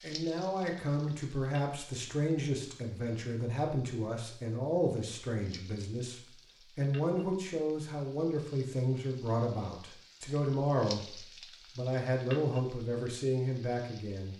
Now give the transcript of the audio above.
And now I come to perhaps the strangest adventure that happened to us in all this strange business, and one which shows how wonderfully things are brought about. To go tomorrow, but I had little hope of ever seeing him back again.